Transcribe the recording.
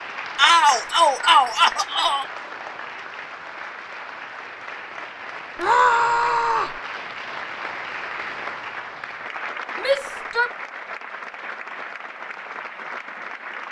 Ow! Ow! Ow! Ow! Ow! Ah! Mr.